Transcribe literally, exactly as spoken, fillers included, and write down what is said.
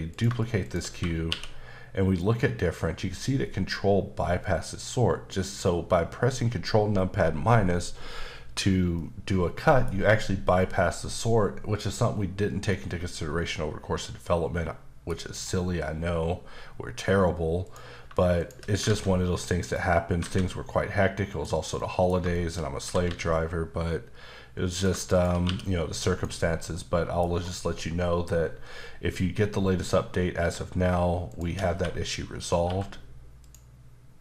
duplicate this queue and we look at different, you can see that control bypasses sort. Just so by pressing control numpad minus to do a cut, you actually bypass the sort, which is something we didn't take into consideration over the course of development, which is silly. I know we're terrible, but it's just one of those things that happens. Things were quite hectic. It was also the holidays and I'm a slave driver, but it was just, um, you know, the circumstances. But I'll just let you know that if you get the latest update as of now, we have that issue resolved.